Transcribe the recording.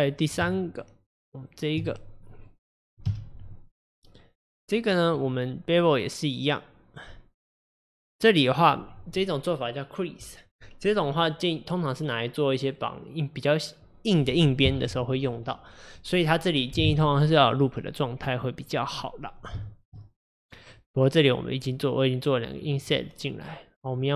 还有第3个，这个呢，我们 Bevel 也是一样。这里的话，这种做法叫 crease， 这种的话通常是拿来做一些比较硬的硬边的时候会用到，所以它这里建议通常是要有 loop 的状态会比较好啦。不过这里我已经做了2个 inset 进来，我们要